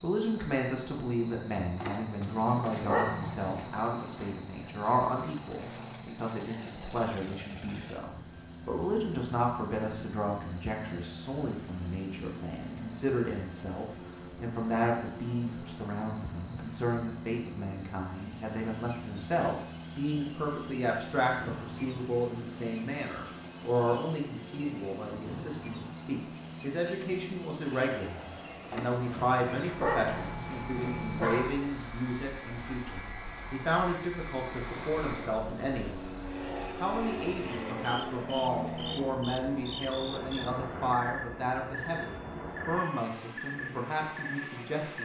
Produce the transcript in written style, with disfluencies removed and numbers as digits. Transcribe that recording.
Religion commands us to believe that men, having been drawn by God himself out of a state of nature, are unequal, because it is his pleasure they should be so. But religion does not forbid us to draw conjectures solely from the nature of man, considered in himself, and from that of the beings which surround him, concerning the fate of mankind, had they been left to themselves, beings perfectly abstract but perceivable in the same manner, or are only conceivable by the assistance of speech. His education was irregular, and though he tried many professions, including engraving, music, and preaching, he found it difficult to support himself in any of them. How many ages perhaps revolved before men beheld any other fire but that of the heaven, confirmed my system, and perhaps even suggested